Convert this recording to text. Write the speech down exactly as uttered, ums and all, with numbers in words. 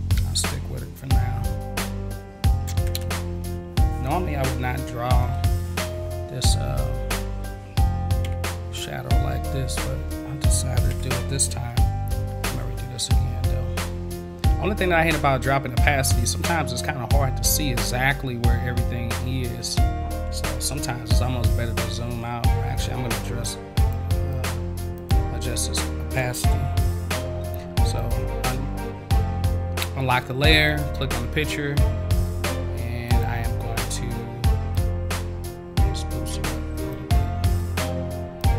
I'll stick with it for now. Normally I would not draw this uh, shadow like this, but I decided to do it this time. I'm gonna redo this again though. Only thing that I hate about dropping opacity, sometimes it's kind of hard to see exactly where everything is. So sometimes it's almost better to zoom out. Actually, I'm gonna address, uh, adjust this opacity. So un unlock the layer, click on the picture, and I am going to just boost it up a little bit.